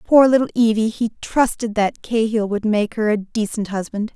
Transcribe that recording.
Poor little Evie, he trusted that Cahill would make her a decent husband.